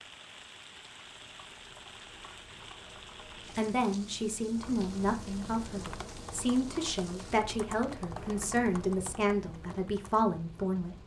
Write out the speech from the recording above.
And then she seemed to know nothing of her, seemed to show that she held her concerned in the scandal that had befallen Thornwick.